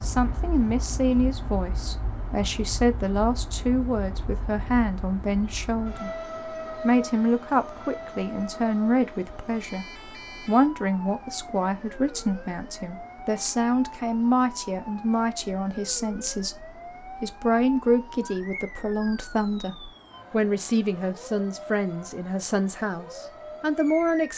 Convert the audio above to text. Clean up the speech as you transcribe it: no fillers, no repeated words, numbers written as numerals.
Something in Miss Celia's voice, as she said the last 2 words with her hand on Ben's shoulder, made him look up quickly and turn red with pleasure, wondering what the Squire had written about him. The sound came mightier and mightier on his senses. His brain grew giddy with the prolonged thunder. When receiving her son's friends in her son's house, and the more unexpected